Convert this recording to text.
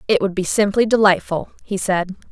"It would be simply delightful," he said.